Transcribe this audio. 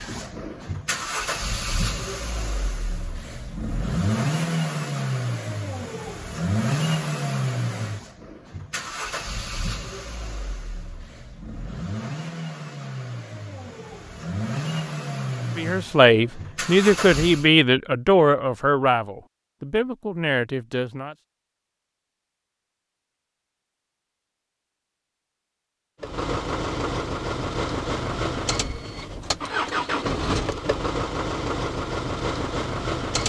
Be her slave, neither could he be the adorer of her rival. The biblical narrative does not.